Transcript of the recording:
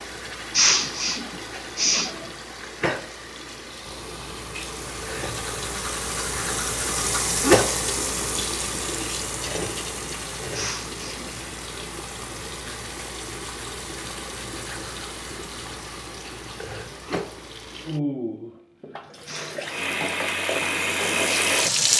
Ooh.